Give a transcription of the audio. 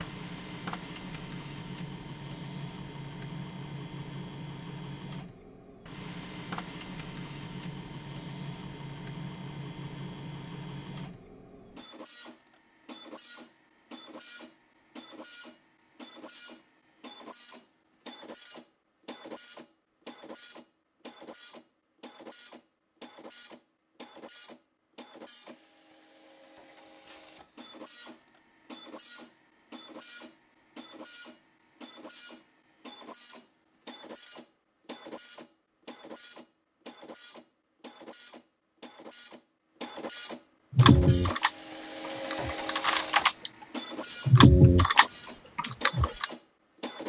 (no speech)